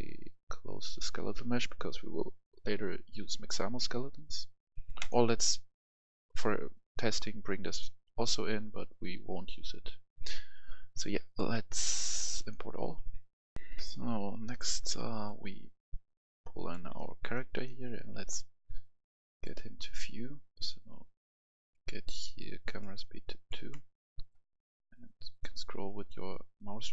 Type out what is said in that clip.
close the skeleton mesh because we will later use Mixamo skeletons. Or let's, for testing, bring this also in, but we won't use it. So yeah, let's import all. So next we pull in our character here and let's get him to view. So get here camera speed to 2 and you can scroll with your mouse